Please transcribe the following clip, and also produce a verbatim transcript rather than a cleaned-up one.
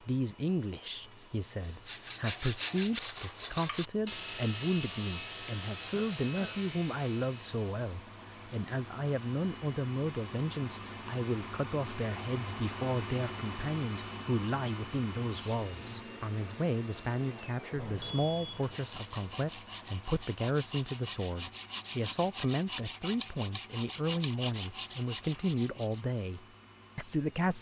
"These English," he said, "have pursued, discomfited, and wounded me, and have killed the nephew whom I loved so well. And as I have none other mode of vengeance, I will cut off their heads before their companions who lie within those walls." On his way the Spaniard captured the small fortress of Conflent, and put the garrison to the sword. The assault commenced at three points in the early morning, and was continued all day. "Back to the castle!"